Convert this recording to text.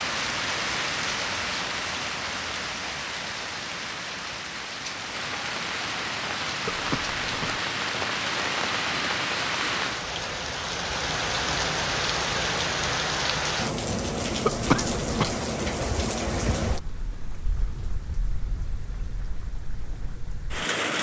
(no speech)